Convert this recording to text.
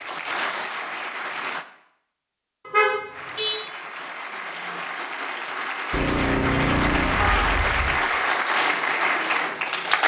(no speech)